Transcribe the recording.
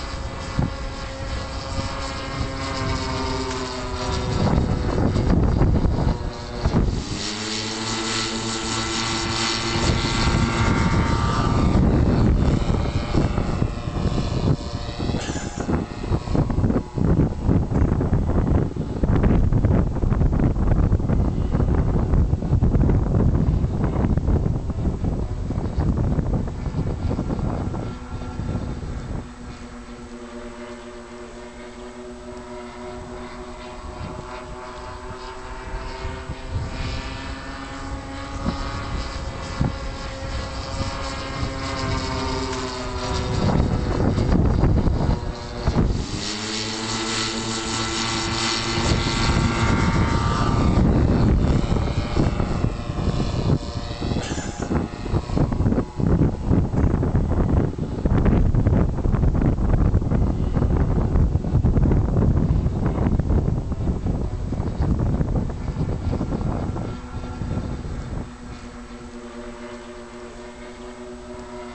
(no speech)